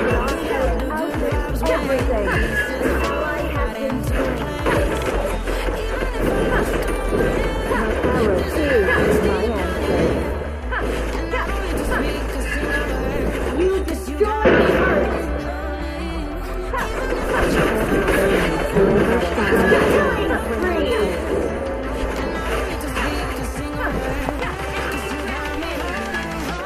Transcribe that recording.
(no speech)